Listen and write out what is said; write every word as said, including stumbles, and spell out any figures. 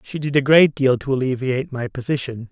She did a great deal to alleviate my position.